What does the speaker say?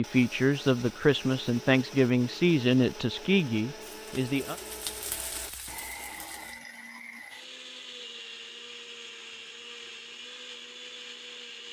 features of the Christmas and Thanksgiving season at Tuskegee is the